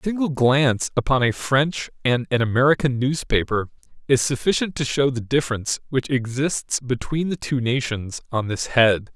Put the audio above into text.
single glance upon a French and an American newspaper is sufficient to show the difference which exists between the two nations on this head.